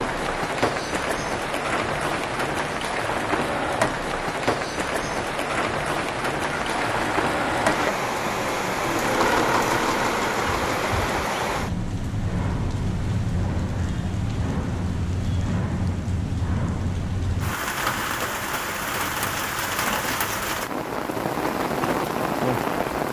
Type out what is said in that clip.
(no speech)